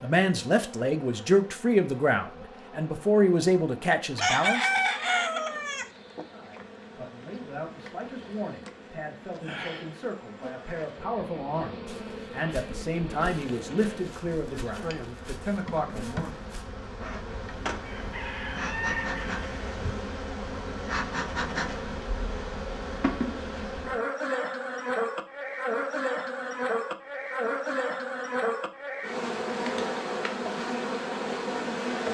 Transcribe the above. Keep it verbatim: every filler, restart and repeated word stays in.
The man's left leg was jerked free of the ground, and before he was able to catch his balance, suddenly, without the slightest warning, Tad felt himself encircled by a pair of powerful arms, and at the same time he was lifted clear of the ground. It's ten o'clock in the morning.